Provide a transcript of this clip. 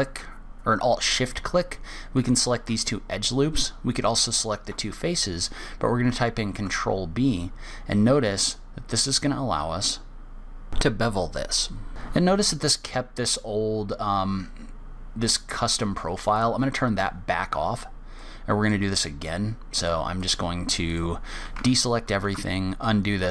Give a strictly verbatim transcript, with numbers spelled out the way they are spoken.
click or an Alt-Shift click, we can select these two edge loops. We could also select the two faces, but we're going to type in Control B, and notice that this is going to allow us to bevel this. And notice that this kept this old, um, this custom profile. I'm going to turn that back off, and we're going to do this again. So I'm just going to deselect everything, undo this.